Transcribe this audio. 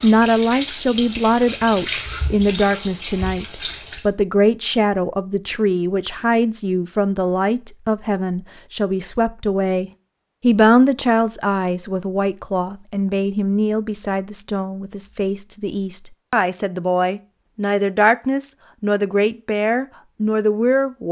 Not a light shall be blotted out in the darkness tonight, but the great shadow of the tree which hides you from the light of heaven shall be swept away." He bound the child's eyes with a white cloth and bade him kneel beside the stone with his face to the east. "Aye," said the boy, "neither darkness, nor the great bear, nor the werewolf